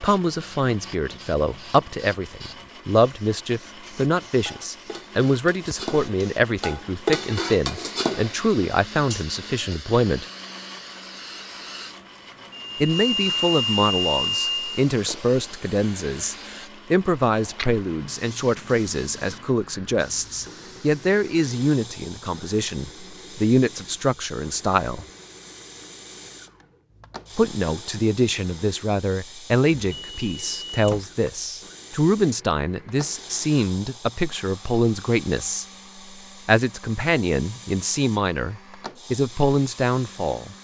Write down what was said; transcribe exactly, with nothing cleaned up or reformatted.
Tom was a fine-spirited fellow, up to everything, loved mischief, though not vicious, and was ready to support me in everything through thick and thin, and truly I found him sufficient employment. It may be full of monologues, interspersed cadenzas, improvised preludes, and short phrases, as Kulik suggests, yet there is unity in the composition, the units of structure and style. Footnote to the addition of this rather elegiac piece tells this: to Rubinstein, this seemed a picture of Poland's greatness, as its companion, in C minor, is of Poland's downfall.